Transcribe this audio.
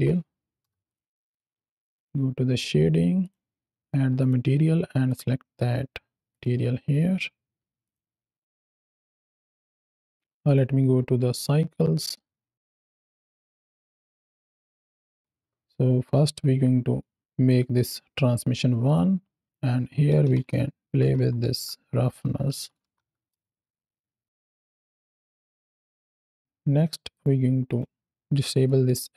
scale, go to the shading, add the material and select that material here. Let me go to the cycles. So first we're going to make this transmission 1, and here we can play with this roughness. Next we're going to disable this